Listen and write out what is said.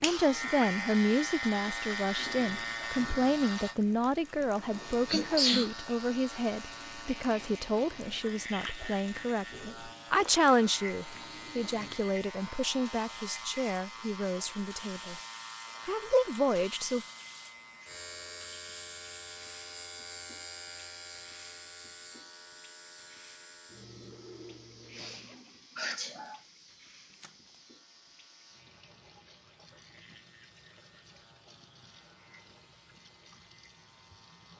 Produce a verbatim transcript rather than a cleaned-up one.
And just then her music master rushed in, complaining that the naughty girl had broken her lute over his head because he told her she was not playing correctly. "I challenge you!" he ejaculated, and pushing back his chair he rose from the table. "Have we voyaged so